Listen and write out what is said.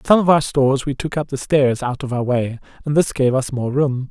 Some of our stores we took up the stairs out of our way, and this gave us more room.